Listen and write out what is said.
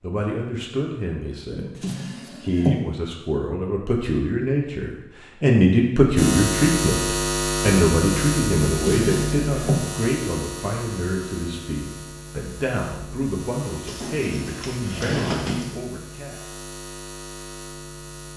Nobody understood him, he said. He was a squirrel of a peculiar nature and needed peculiar treatment, and nobody treated him in a way that did not grate on the fine nerves of his feet. But down through the bundles of hay between barrels over cats.